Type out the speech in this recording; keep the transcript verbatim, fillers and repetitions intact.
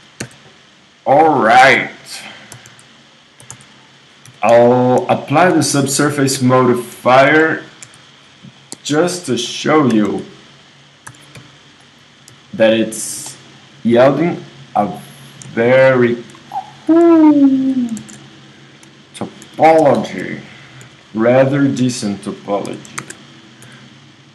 Alright. I'll apply the subsurface modifier just to show you that it's yielding a very cool topology, rather decent topology.